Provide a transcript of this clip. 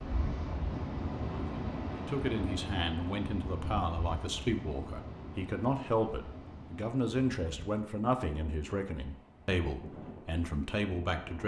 He took it in his hand and went into the parlour like a sleepwalker. He could not help it. The governor's interest went for nothing in his reckoning. Table, and from table back to dressing.